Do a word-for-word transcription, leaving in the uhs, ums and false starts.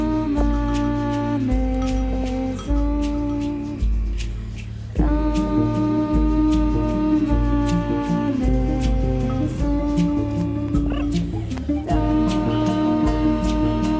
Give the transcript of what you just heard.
(no speech)